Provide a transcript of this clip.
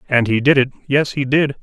And he did it, yes he did.